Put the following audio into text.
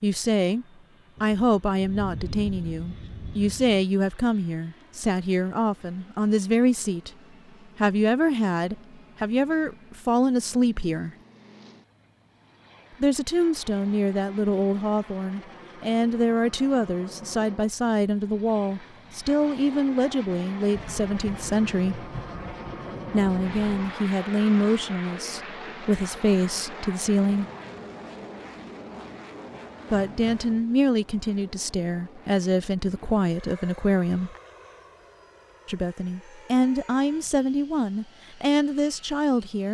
You say, I hope I am not detaining you. You say you have come here, sat here often, on this very seat. Have you ever fallen asleep here? There's a tombstone near that little old hawthorn, and there are 2 others, side by side under the wall, still even legibly late 17th century. Now and again he had lain motionless, with his face to the ceiling. But Danton merely continued to stare, as if into the quiet of an aquarium. Mr. Bethany, and I'm 71, and this child here